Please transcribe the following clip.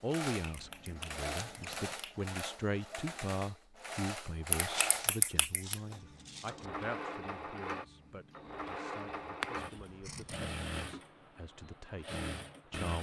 All we ask, gentle reader, is that when we stray too far, you'll favour us with a gentle reminder. I can vouch for the appearance, but I cite the testimony of the passengers as to the taste. Charles